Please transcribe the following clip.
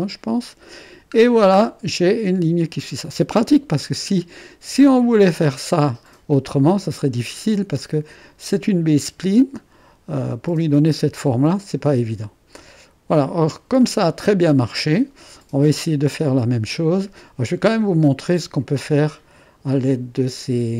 je pense. Et voilà, j'ai une ligne qui suit ça. C'est pratique parce que si on voulait faire ça autrement, ça serait difficile parce que c'est une B-spline. Pour lui donner cette forme-là, c'est pas évident. Voilà, alors comme ça a très bien marché, on va essayer de faire la même chose. Alors, je vais quand même vous montrer ce qu'on peut faire à l'aide de ces